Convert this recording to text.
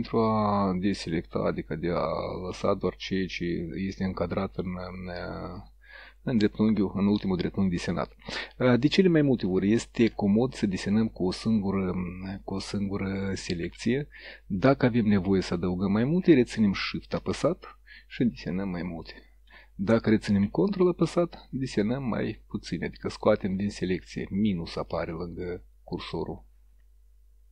pentru a deselecta, adică de a lăsa doar ceea ce este încadrat în dreptunghiul, în ultimul dreptunghi desenat. De cele mai multe ori este comod să desenăm cu o singură selecție. Dacă avem nevoie să adăugăm mai multe, reținem Shift apăsat și desenăm mai multe. Dacă reținem Ctrl apăsat, desenăm mai puține, adică scoatem din selecție. Minus apare lângă cursorul.